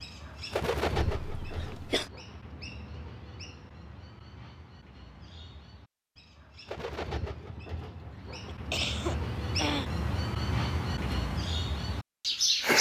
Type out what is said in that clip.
(no speech)